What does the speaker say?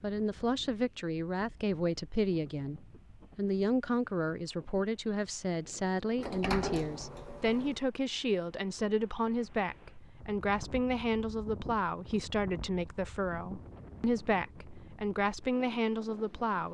But in the flush of victory, wrath gave way to pity again, and the young conqueror is reported to have said sadly and in tears, "Then he took his shield and set it upon his back, and grasping the handles of the plough, he started to make the furrow.